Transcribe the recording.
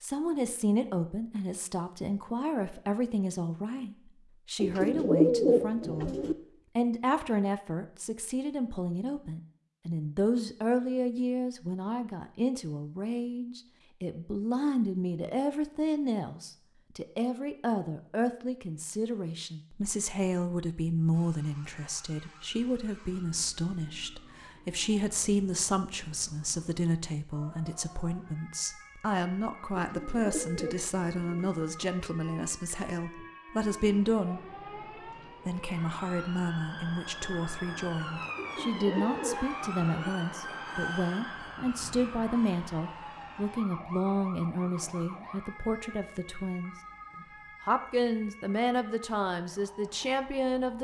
Someone has seen it open and has stopped to inquire if everything is all right. She hurried away to the front door and, after an effort, succeeded in pulling it open. And in those earlier years, when I got into a rage, it blinded me to everything else, to every other earthly consideration. Mrs. Hale would have been more than interested. She would have been astonished if she had seen the sumptuousness of the dinner table and its appointments. I am not quite the person to decide on another's gentlemanliness, Miss Hale. That has been done. Then came a hurried murmur in which 2 or 3 joined. She did not speak to them at once, but went and stood by the mantel, looking up long and earnestly at the portrait of the twins. Hopkins, the man of the times, is the champion of the